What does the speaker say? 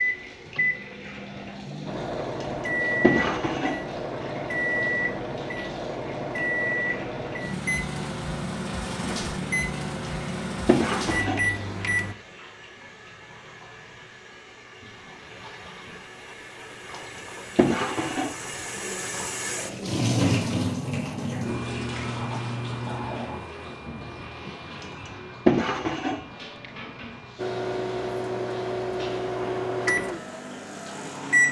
(no speech)